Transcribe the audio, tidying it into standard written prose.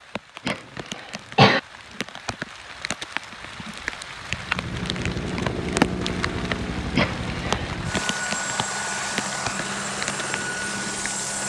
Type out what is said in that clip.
(no speech)